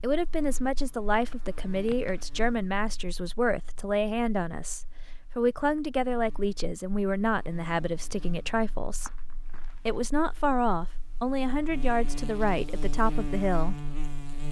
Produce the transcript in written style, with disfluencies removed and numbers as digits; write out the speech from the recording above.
It would have been as much as the life of the committee or its German masters was worth to lay a hand on us, for we clung together like leeches, and we were not in the habit of sticking at trifles. It was not far off, only 100 yards to the right at the top of the hill.